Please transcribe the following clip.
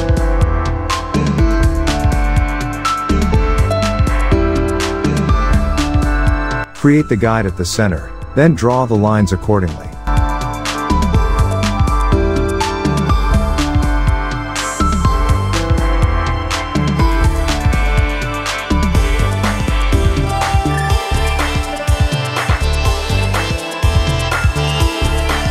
Create the guide at the center, then draw the lines accordingly.